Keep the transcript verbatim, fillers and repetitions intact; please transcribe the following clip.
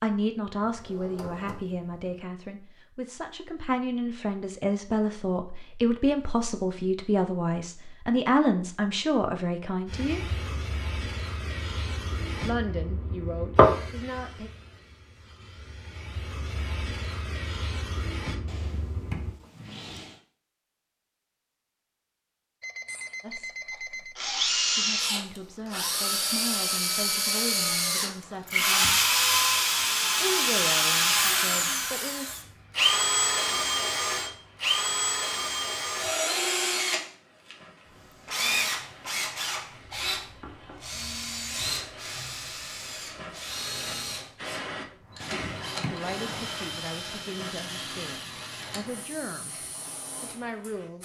I need not ask you whether you are happy here, my dear Catherine. With such a companion and friend as Isabella Thorpe, it would be impossible for you to be otherwise, and the Allens, I'm sure, are very kind to you. London, he wrote, is now... She had time to observe there were smiles on the faces of all the men within the circle of life. In a way, Ellen, she said, but in a... Delighted to see that I was beginning to understand. As a germ, it's my rule